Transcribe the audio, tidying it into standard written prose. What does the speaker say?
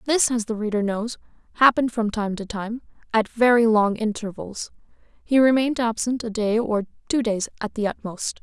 This, as the reader knows, happened from time to time, at very long intervals. He remained absent a day or 2 days at the utmost.